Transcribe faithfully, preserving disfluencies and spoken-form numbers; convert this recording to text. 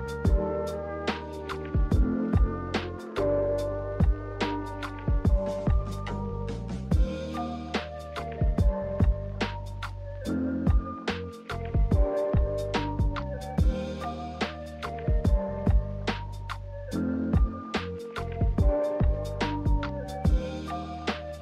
(no speech)